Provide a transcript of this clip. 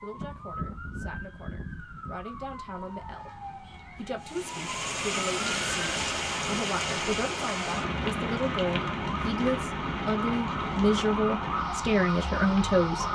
Little Jack Horner sat in a corner, riding downtown on the L. He jumped to his feet, with the lady to the scene. And the girl behind that was the little girl, heedless, ugly, miserable, staring at her own toes.